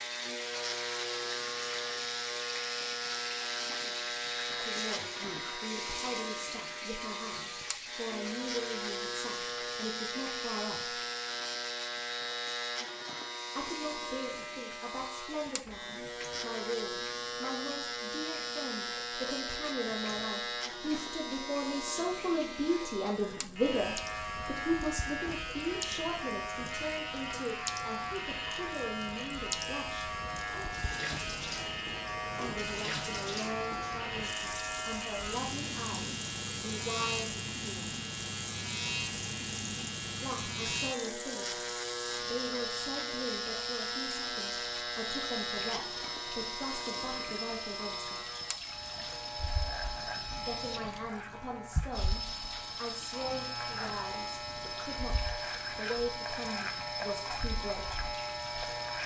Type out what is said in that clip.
Yes, we decided to start with our hand, for I knew where you had sat, and it was not far off. I could not bear to think of that splendid man, my world, my most dear friend, the companion of my life, who stood before me so full of beauty and of vigor, but who must within a few short minutes be turned into a heap of quivering mangled flesh. I was wrapped in a long transition, and her lovely eyes grew wild with tears. Black as Charlotte said, they were so blue that for a few seconds I took them for red, but thrust the butt of the rifle once more. Getting my hands upon the stone, I strove to rise, but could not. The weight upon me was too great.